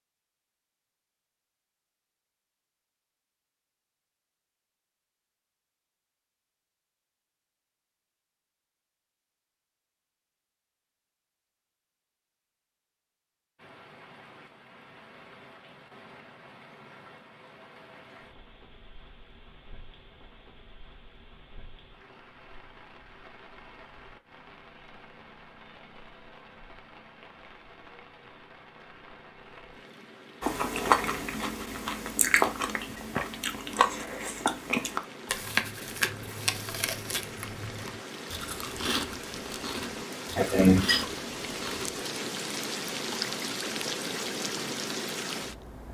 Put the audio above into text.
(no speech)